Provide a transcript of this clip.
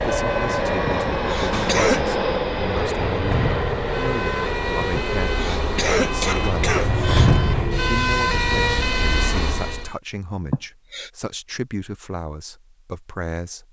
The simplicity of its forbidden ways, almost overlooked, made it, while they cared for their appearance so well in everything, be more the place to receive such touching homage, such tribute of flowers, of prayers,